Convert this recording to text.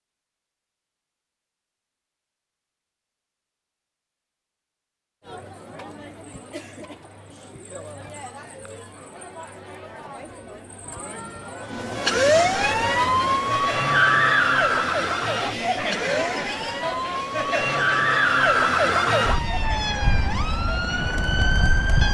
(no speech)